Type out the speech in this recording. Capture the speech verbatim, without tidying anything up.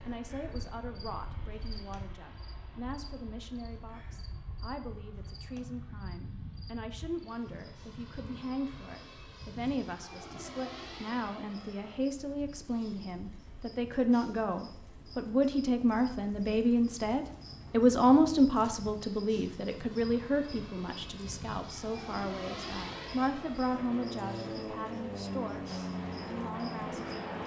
and I say it was utter rot breaking the water jug. And as for the missionary box, I believe it's a treason crime, and I shouldn't wonder if you could be hanged for it. If any of us was to split. Now Anthea hastily explained to him that they could not go, but would he take Martha and the baby instead? It was almost impossible to believe that it could really hurt people much to be scalped so far away as that. Martha brought home a jug with a pattern of storks and long grass fields.